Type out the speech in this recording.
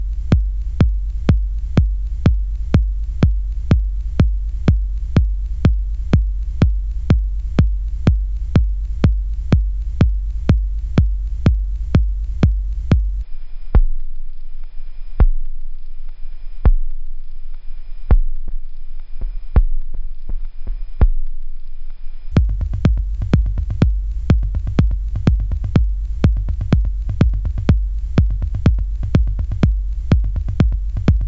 (no speech)